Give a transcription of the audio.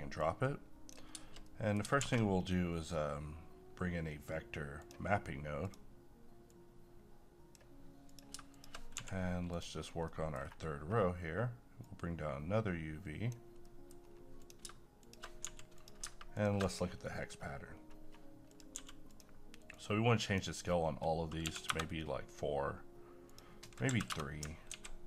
and drop it. And the first thing we'll do is bring in a vector mapping node. And let's just work on our third row here. We'll bring down another UV. And let's look at the hex pattern. So we want to change the scale on all of these to maybe like 4, maybe 3.